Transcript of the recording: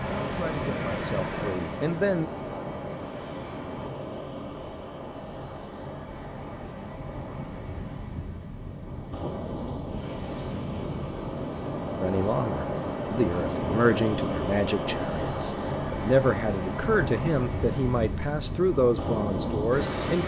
I'll try to get myself free. And then... any longer, the earth emerging to their magic chariots. Never had it occurred to him that he might pass through those bronze doors and